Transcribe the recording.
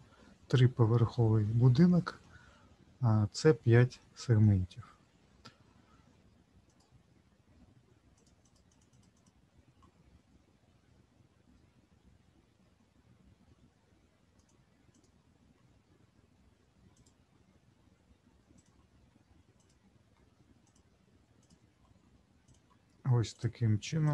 3-поверховий будинок, це 5 сегментів. Ось таким чином